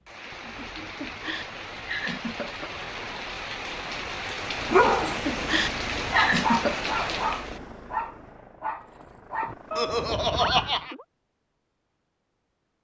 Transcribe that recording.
(no speech)